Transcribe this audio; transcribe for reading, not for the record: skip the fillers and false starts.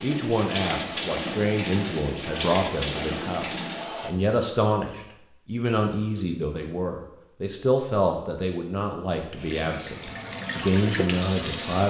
Each one asked what strange influence had brought them to this house, and yet astonished, even uneasy though they were, they still felt that they would not like to be absent. The games and knowledge of 5